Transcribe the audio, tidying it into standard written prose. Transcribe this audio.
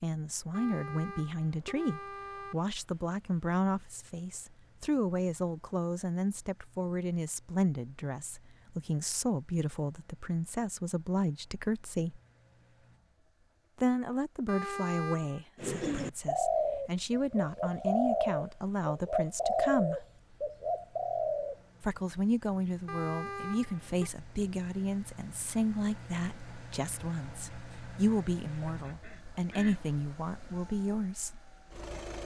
And the swineherd went behind a tree, washed the black and brown off his face, threw away his old clothes, and then stepped forward in his splendid dress, looking so beautiful that the princess was obliged to curtsy. "Then let the bird fly away," said the princess, and she would not on any account allow the prince to come. Freckles, when you go into the world, if you can face a big audience and sing like that just once, you will be immortal, and anything you want will be yours.